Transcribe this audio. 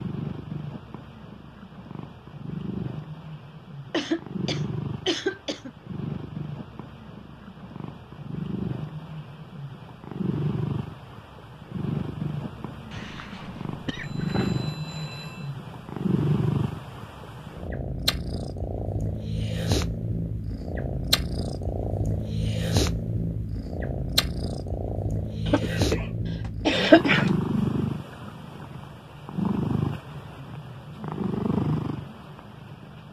(no speech)